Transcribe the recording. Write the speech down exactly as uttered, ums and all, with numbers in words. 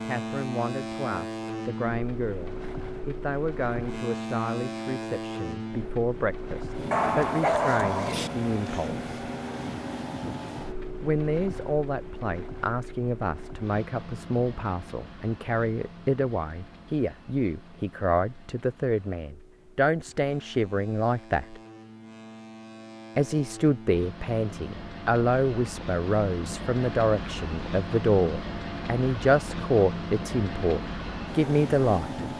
Catherine wanted to ask the Graham girls if they were going to a stylish reception before breakfast, but restrained the impulse. When there's all that plate asking of us to make up a small parcel and carry it away, "Here, you," he cried to the third man, "don't stand shivering like that." As he stood there panting, a low whisper rose from the direction of the door, and he just caught its import. "Give me the light,"